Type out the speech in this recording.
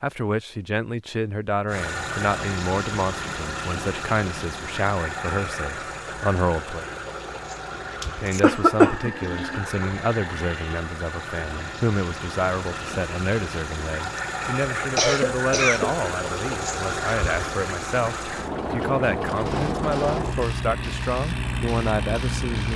After which she gently chid her daughter Anne for not being more demonstrative when such kindnesses were showered for her sake on her old plate. Pained us with some particulars concerning other deserving members of her family, whom it was desirable to set on their deserving legs. You never should have heard of the letter at all, I believe, unless I had asked for it myself. Do you call that confidence, my love, chorused Dr. Strong? The one I've ever seen here.